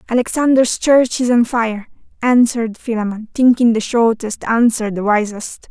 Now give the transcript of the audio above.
"Alexander's church is on fire," answered Philammon, thinking the shortest answer the wisest.